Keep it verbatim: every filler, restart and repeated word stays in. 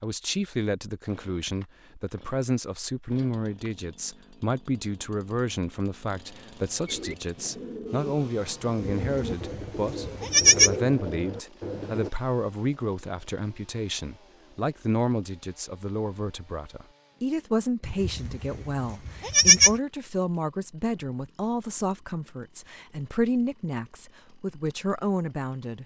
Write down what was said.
I was chiefly led to the conclusion that the presence of supernumerary digits might be due to reversion from the fact that such digits not only are strongly inherited, but, as I then believed, had the power of regrowth after amputation, like the normal digits of the lower vertebrata. Edith was impatient to get well, in order to fill Margaret's bedroom with all the soft comforts and pretty knickknacks with which her own abounded.